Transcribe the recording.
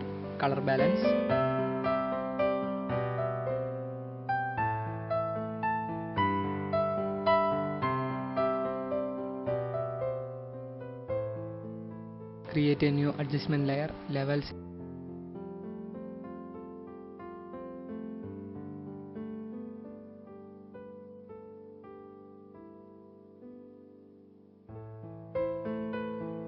color balance, create a new adjustment layer, levels,